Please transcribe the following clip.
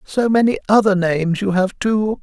So many other names you have too.